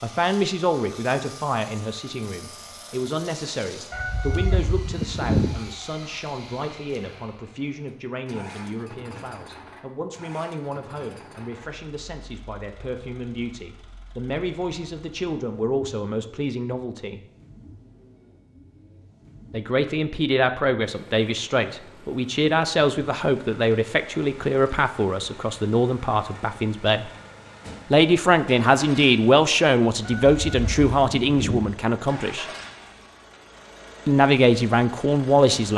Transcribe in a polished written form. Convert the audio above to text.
I found Mrs. Ulrich without a fire in her sitting room. It was unnecessary. The windows looked to the south and the sun shone brightly in upon a profusion of geraniums and European flowers, at once reminding one of home and refreshing the senses by their perfume and beauty. The merry voices of the children were also a most pleasing novelty. They greatly impeded our progress up Davis Strait, but we cheered ourselves with the hope that they would effectually clear a path for us across the northern part of Baffin's Bay. Lady Franklin has indeed well shown what a devoted and true-hearted Englishwoman can accomplish. Navigated round Cornwallis's